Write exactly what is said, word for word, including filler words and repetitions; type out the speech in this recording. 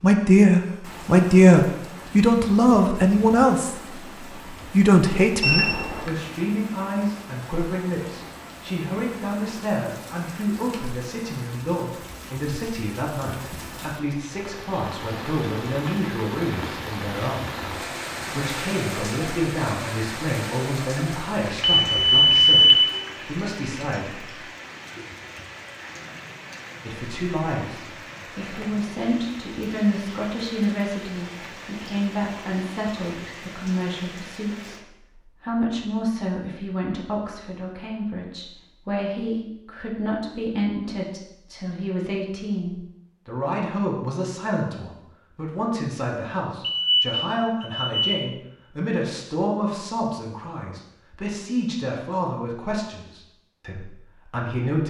My dear, my dear, you don't love anyone else. You don't hate me. With streaming eyes and quivering lips, she hurried down the stairs and threw open the sitting room door. In the city that night, at least six clocks went over the unusual rings in their arms, which came from lifting down and displaying almost an entire strap of black silk. You must decide. If for two lives. If he was sent to even the Scottish University, he came back unsettled to commercial pursuits. How much more so if he went to Oxford or Cambridge, where he could not be entered till he was eighteen. The ride home was a silent one, but once inside the house, Jehiel and Hannah Jane, amid a storm of sobs and cries, besieged their father with questions. And he noted